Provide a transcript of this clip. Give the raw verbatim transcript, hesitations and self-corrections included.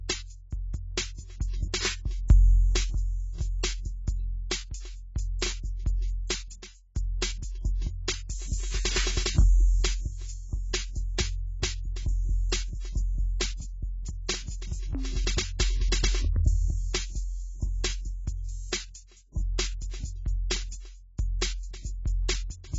(no speech)